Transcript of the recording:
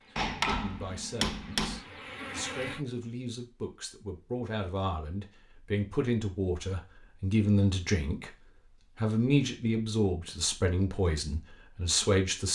written by servants, scrapings of leaves of books that were brought out of Ireland, being put into water and given them to drink, have immediately absorbed the spreading poison and assuaged the